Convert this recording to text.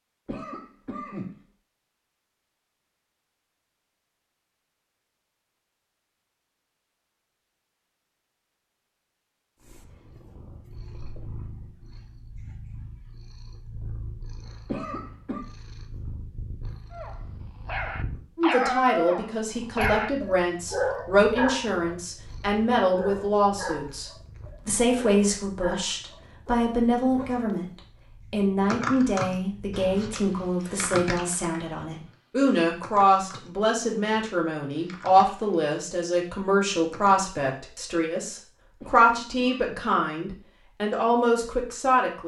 The title because he collected rents, wrote insurance, and meddled with lawsuits. The Safeways were bushed by a benevolent government, and night and day the gay tinkle of the sleigh bells sounded on it. Una crossed Blessed Matrimony off the list as a commercial prospect. Strious, crotchety but kind, and almost quixotically